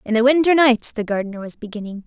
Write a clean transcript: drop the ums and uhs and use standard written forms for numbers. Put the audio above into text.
In the winter nights, the gardener was beginning,